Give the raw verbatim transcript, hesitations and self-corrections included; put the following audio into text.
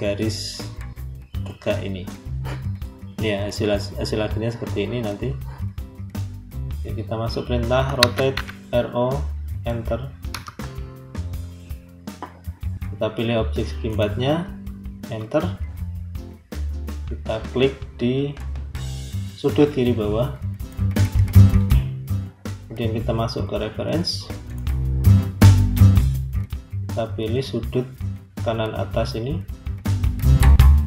garis tegak ini ya. Hasil hasil akhirnya seperti ini nanti. Oke, kita masuk perintah rotate R O, enter, kita pilih objek segi empat nya, enter, kita klik di sudut kiri bawah, kemudian kita masuk ke reference, kita pilih sudut kanan atas ini,